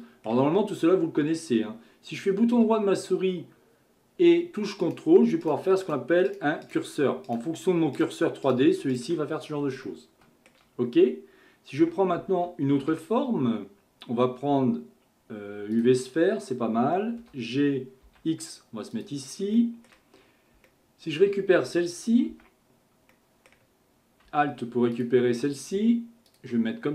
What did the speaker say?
Alors normalement tout cela vous le connaissez, hein. Si je fais bouton droit de ma souris et touche CTRL, je vais pouvoir faire ce qu'on appelle un curseur. En fonction de mon curseur 3D, celui-ci va faire ce genre de choses. Ok? Si je prends maintenant une autre forme, on va prendre UV sphère, c'est pas mal. GX, on va se mettre ici. Si je récupère celle-ci, Alt pour récupérer celle-ci, je vais mettre comme